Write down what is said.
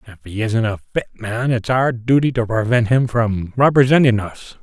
If he isn't a fit man, it's our duty to prevent him from representing us.